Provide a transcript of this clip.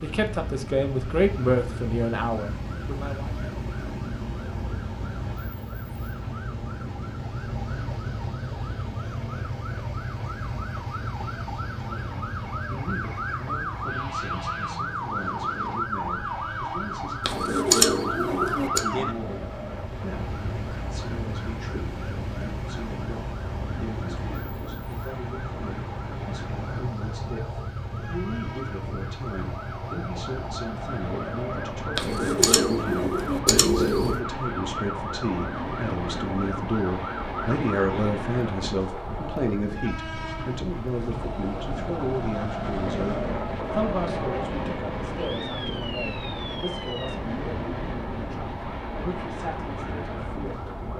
We kept up this game with great mirth for near an hour. With my wife. Lady Arabelle found herself complaining of heat and told one of the footmen to throw all the outer doors open. Some of our stores we took up the stairs after one night. This girl must be really which we sat in the state of fear.